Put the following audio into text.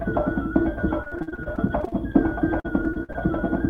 (no speech)